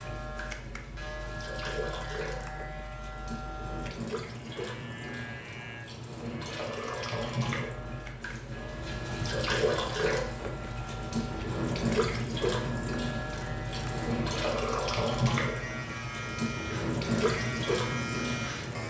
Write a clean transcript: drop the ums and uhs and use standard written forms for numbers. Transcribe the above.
(no speech)